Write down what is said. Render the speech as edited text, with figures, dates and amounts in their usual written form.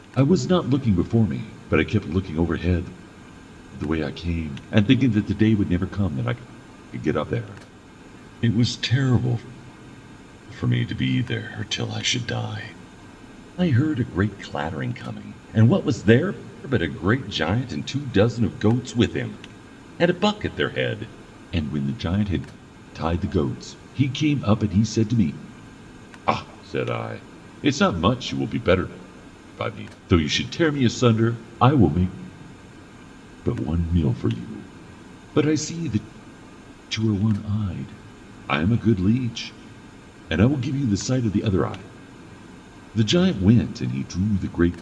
I was not looking before me, but I kept looking overhead, the way I came, and thinking that the day would never come that I could get up there. It was terrible for me to be there till I should die. I heard a great clattering coming, and what was there but a great giant and 24 of goats with him, and a buck at their head. And when the giant had tied the goats, he came up and he said to me, "Ah," said I, "it's not much you will be better by me. Though you should tear me asunder, I will make but one meal for you. But I see that you are one-eyed. I am a good leech, and I will give you the sight of the other eye." The giant went, and he drew the great